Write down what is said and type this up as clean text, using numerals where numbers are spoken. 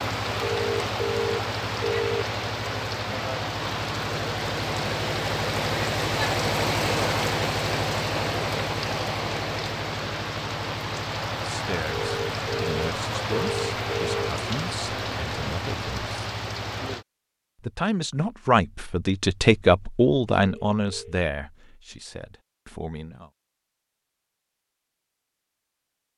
The time is not ripe for thee to take up all thine honours there, she said, for me now.